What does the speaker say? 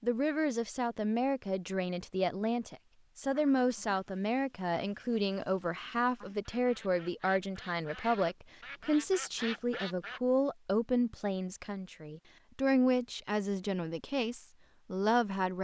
The rivers of South America drain into the Atlantic. Southernmost South America, including over half of the territory of the Argentine Republic, consists chiefly of a cool, open plains country, during which, as is generally the case, love had